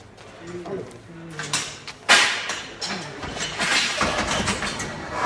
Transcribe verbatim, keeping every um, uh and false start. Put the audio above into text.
(no speech)